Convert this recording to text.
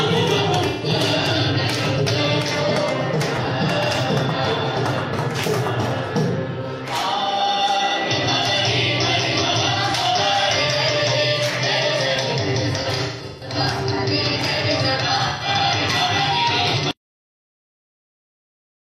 (no speech)